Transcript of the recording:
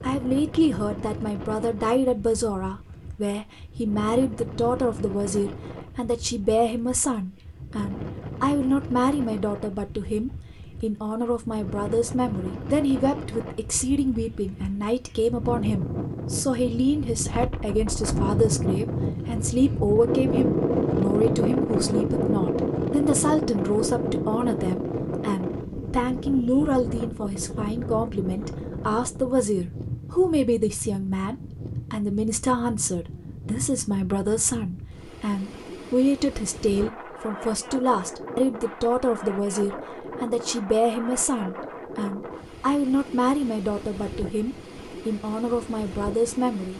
I have lately heard that my brother died at Basora, where he married the daughter of the Wazir, and that she bare him a son. And I will not marry my daughter but to him, in honor of my brother's memory. Then he wept with exceeding weeping, and night came upon him. So he leaned his head against his father's grave, and sleep overcame him. Glory to him who sleepeth not. Then the Sultan rose up to honor them, and thanking Nur al-Din for his fine compliment, asked the Wazir, "Who may be this young man?" And the minister answered, "This is my brother's son," and related his tale from first to last. Married the daughter of the Wazir, and that she bare him a son. And I will not marry my daughter but to him, in honor of my brother's memory.